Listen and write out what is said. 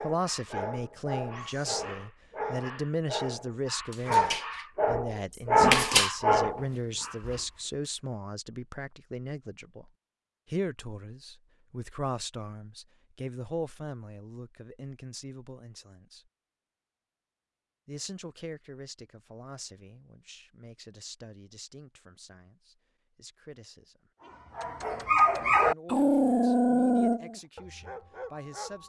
Philosophy may claim justly that it diminishes the risk of error, and that, in some cases, it renders the risk so small as to be practically negligible. Here Torres, with crossed arms, gave the whole family a look of inconceivable insolence. The essential characteristic of philosophy, which makes it a study distinct from science, is criticism. In order for its immediate execution by his substitute